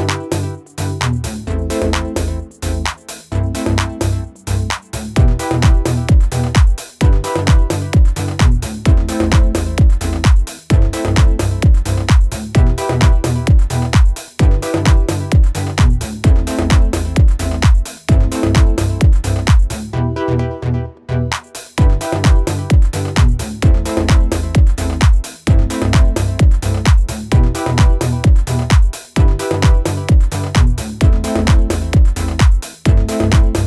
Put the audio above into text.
(no speech)